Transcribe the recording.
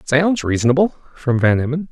Sounds reasonable from Van Emmen.